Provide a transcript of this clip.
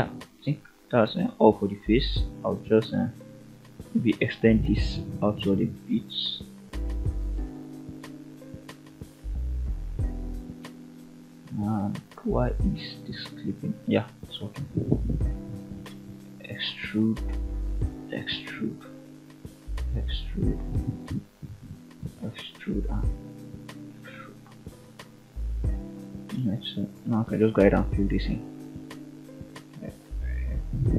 I think that's all for the face. I'll just maybe extend this out to the bits. Why is this clipping? Yeah, it's working. Extrude, extrude, extrude, extrude, extrude. Right, so now I can just go ahead and fill this in.